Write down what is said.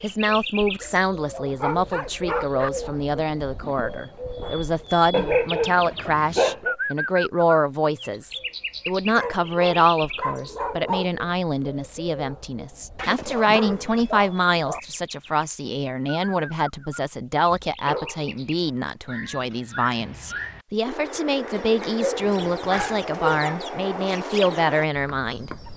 His mouth moved soundlessly as a muffled shriek arose from the other end of the corridor. There was a thud, metallic crash, and a great roar of voices. It would not cover it all, of course, but it made an island in a sea of emptiness. After riding 25 miles through such a frosty air, Nan would have had to possess a delicate appetite indeed not to enjoy these viands. The effort to make the big East Room look less like a barn made Nan feel better in her mind.